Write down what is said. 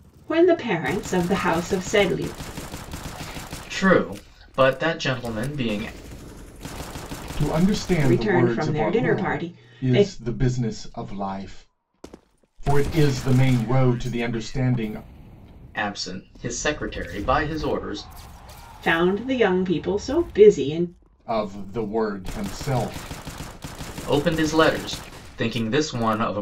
when the parents of the house of Sedley. True, but that gentleman being... To understand returned the words from their dinner party is the business of life, for it is the main road to the understanding. Absent, his secretary, by his orders, found the young people so busy in... of the word himself. Opened his letters, thinking this one of a